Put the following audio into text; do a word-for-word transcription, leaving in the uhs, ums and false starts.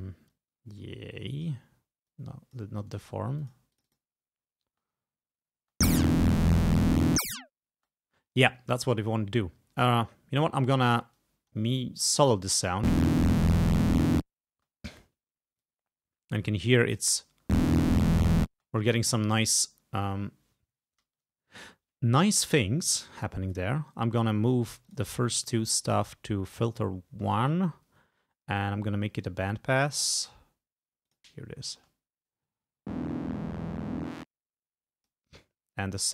Yay. No, not the form. Yeah, that's what we want to do. Uh, you know what? I'm gonna me solo this sound. And you can hear it's... We're getting some nice... Um, nice things happening there. I'm gonna move the first two stuff to filter one. And I'm gonna make it a bandpass. Here it is. And the